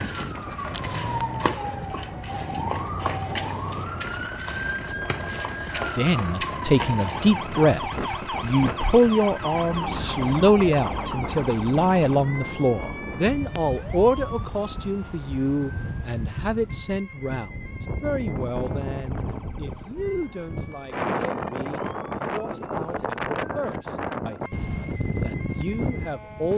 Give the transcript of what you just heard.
Then, taking a deep breath, you pull your arms slowly out until they lie along the floor. Then I'll order a costume for you and have it sent round. Very well then. If you don't like Henry, what about Edward I? That you have all